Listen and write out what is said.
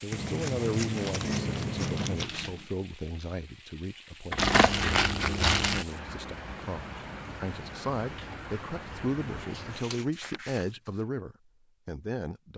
There was still another reason why the symptoms of the tenant, so filled with anxiety to reach a point of determined to stop the car. Anxious aside, they crept through the bushes until they reached the edge of the river, and then